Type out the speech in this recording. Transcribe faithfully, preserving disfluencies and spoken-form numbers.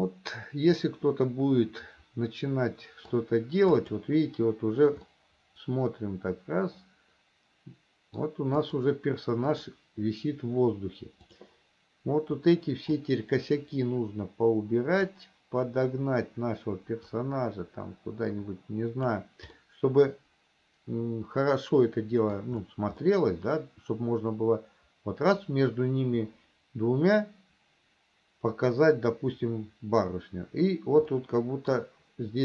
Вот, если кто-то будет начинать что-то делать, вот видите, вот уже смотрим так раз, вот у нас уже персонаж висит в воздухе. Вот, вот эти все теперь косяки нужно поубирать, подогнать нашего персонажа там куда-нибудь, не знаю, чтобы хорошо это дело, ну, смотрелось, да, чтобы можно было вот раз между ними двумя показать, допустим, барышню. И вот тут как будто здесь